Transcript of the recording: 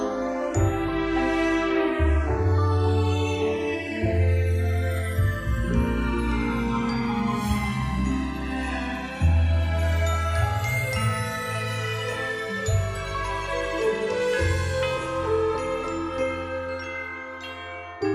(no speech)